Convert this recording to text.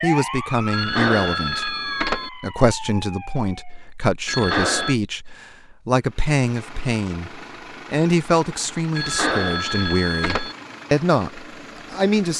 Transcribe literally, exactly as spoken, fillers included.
He was becoming irrelevant. A question to the point cut short his speech, like a pang of pain, and he felt extremely discouraged and weary. Edna, I mean to